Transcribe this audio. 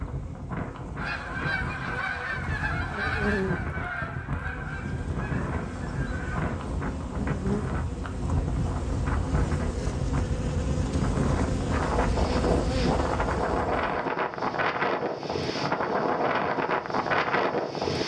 (no speech)